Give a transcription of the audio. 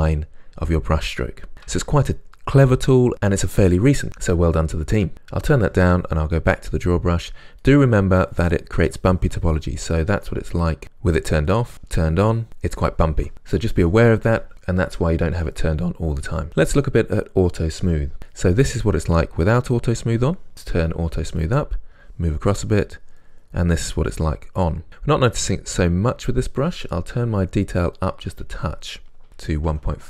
line of your brush stroke. So it's quite a clever tool, and it's a fairly recent, so well done to the team. I'll turn that down and I'll go back to the draw brush. Do remember that it creates bumpy topology, so that's what it's like with it turned off. Turned on, it's quite bumpy. So just be aware of that, and that's why you don't have it turned on all the time. Let's look a bit at auto smooth. So this is what it's like without auto smooth on. Let's turn auto smooth up, move across a bit, and this is what it's like on. We're not noticing it so much with this brush. I'll turn my detail up just a touch to 1.5.